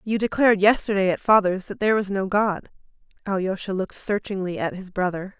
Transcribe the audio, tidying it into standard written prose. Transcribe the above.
You declared yesterday at father's that there was no God." Alyosha looked searchingly at his brother.